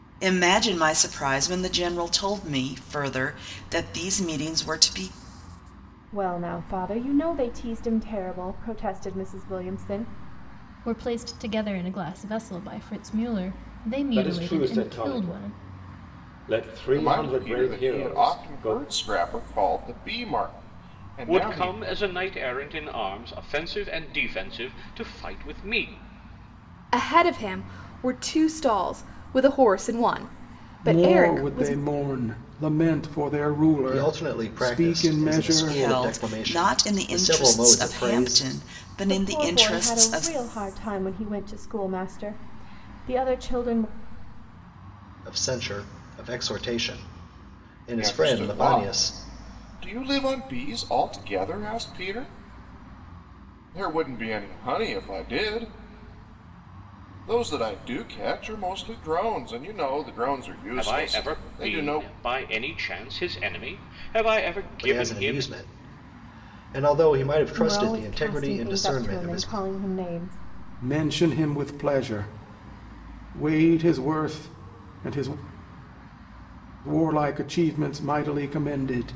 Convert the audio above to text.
Imagine my surprise when the General told me, further, that these meetings were to be... Well now, Father, you know they teased him terrible, protested Mrs. Williamson. Were placed together in a glass vessel by Fritz Müller. They mutilated and killed one. Let 300 brave heroes often heard Scrapper called the Bee Martin. Would come as a knight-errant in arms, offensive and defensive, to fight with me. Ahead of him were 2 stalls, with a horse in one. But Eric would they mourn, lament for their ruler. He alternately practiced speak in measure, not in the interests of Hampton, but in the interests of... He had a real hard time when he went to schoolmaster. The other children... Of censure, of exhortation. And his friend, Lavanius... Do you live on bees altogether? Asked Peter. There wouldn't be any honey if I did. Those that I do catch are mostly drones, and you know the drones are useless. Have I ever been, by any chance, his enemy? Have I ever given him... amusement. And although he might have trusted the integrity and discernment of his... calling him names. Mention him with pleasure. Weighed his worth and his warlike achievements mightily commended.